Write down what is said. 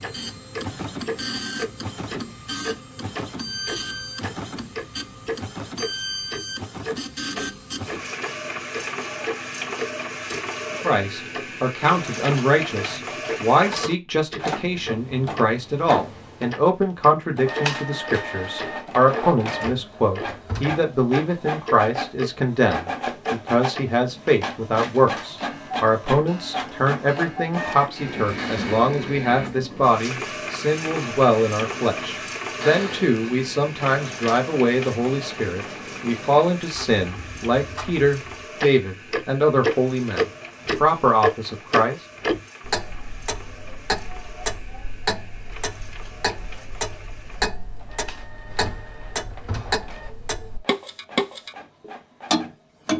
Christ are counted unrighteous, why seek justification in Christ at all? An open contradiction to the Scriptures. Our opponents misquote, "He that believeth in Christ is condemned, because he has faith without works." Our opponents turn everything topsy-turvy. As long as we have this body, sin will dwell in our flesh. Then, too, we sometimes drive away the Holy Spirit. We fall into sin, like Peter, David, and other holy men. Proper office of Christ.